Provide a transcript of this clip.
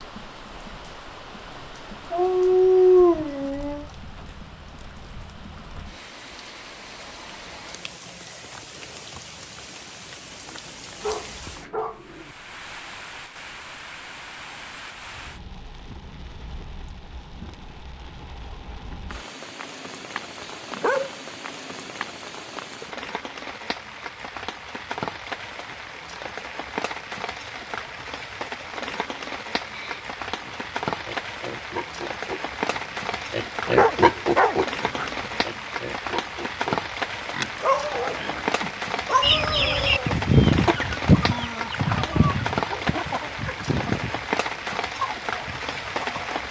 (no speech)